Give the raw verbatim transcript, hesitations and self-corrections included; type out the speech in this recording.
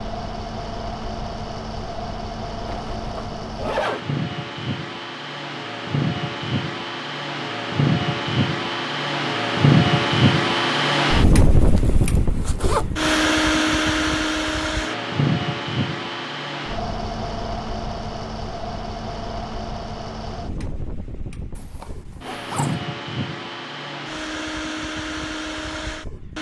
(no speech)